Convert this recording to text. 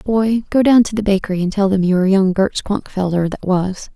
Boy, go down to the bakery and tell them you were young Gert Schwankfelder that was.